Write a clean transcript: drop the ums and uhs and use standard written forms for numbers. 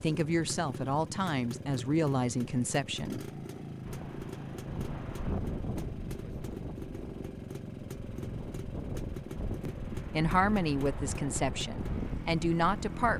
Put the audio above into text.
Think of yourself at all times as realizing conception. In harmony with this conception, and do not depart